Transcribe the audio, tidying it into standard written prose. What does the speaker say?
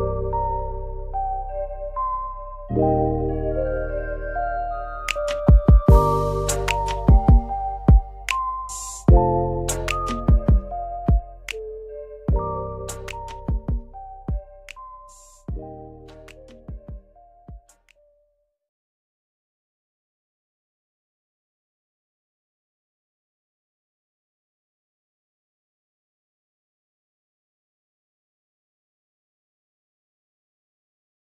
(no speech)